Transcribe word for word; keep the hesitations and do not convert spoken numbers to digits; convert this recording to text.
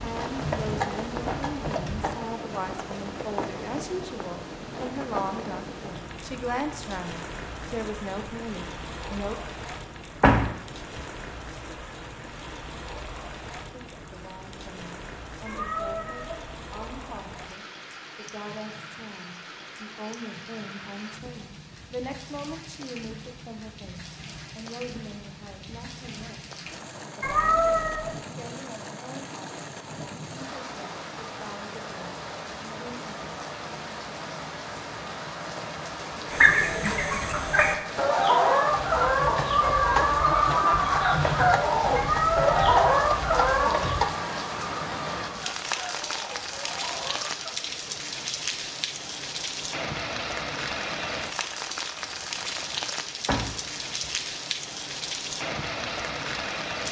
saw the wise woman folded as usual in her long dark cloak. She glanced round. There was no pony, no and before her, on the hallway, the goddess turned, the only thing unchanged. The next moment she removed it from her face, and rose in her heart, not her lips, but the light, standing at her own heart,